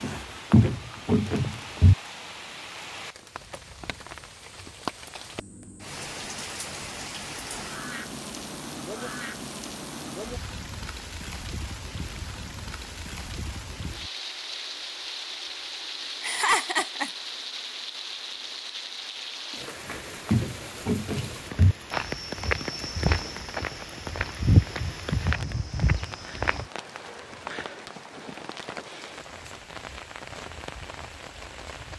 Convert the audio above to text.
(no speech)